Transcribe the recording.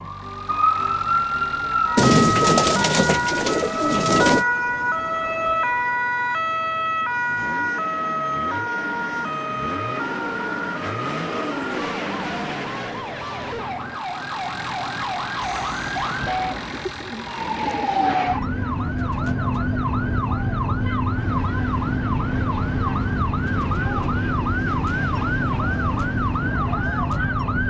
(no speech)